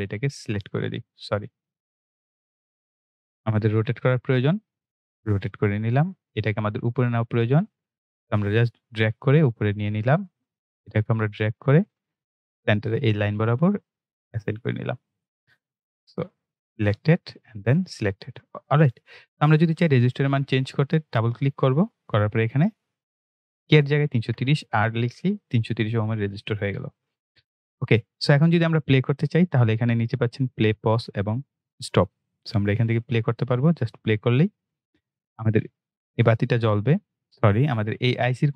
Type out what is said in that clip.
এটাকে সিলেক্ট করে দিই। সরি। আমাদের রোটেট করার প্রয়োজন। রোটেট করে নিলাম। এটাকে আমাদের উপরে নেওয়া প্রয়োজন। আমরা জাস্ট ড্র্যাগ করে উপরে নিয়ে নিলাম। এটাকে আমরা ড্র্যাগ করে সেন্টারে এই লাইন বরাবর অ্যাসাইন করে নিলাম। So selected and then selected. Alright. আমরা যদি চাই রেজিস্টারের মান চেঞ্জ করতে ডাবল ক্লিক করব। করার পরে এখানে কে এর জায়গায় 330 আর লিখছি 330 ওহমের রেজিস্টার হয়ে গেল। ওকে। সো এখন যদি আমরা প্লে করতে চাই তাহলে এখানে নিচে পাচ্ছেন প্লে, পজ এবং স্টপ। সো আমরা এখান থেকে প্লে করতে পারবো। জাস্ট প্লে করলেই আমাদের এই বাতিটা জ্বলবে। সরি, আমাদের এই আইসির